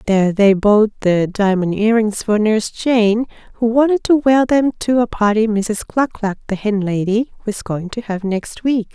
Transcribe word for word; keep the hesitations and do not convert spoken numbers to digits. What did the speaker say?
There they bought the diamond earrings for Nurse Jane, who wanted to wear them to a party Missus Cluck Cluck, the hen lady, was going to have next week.